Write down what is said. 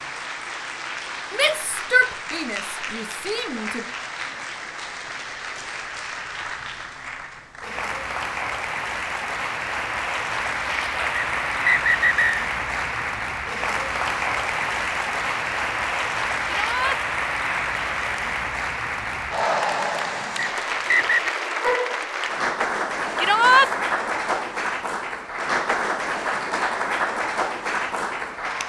Mr. Penis, you seem to...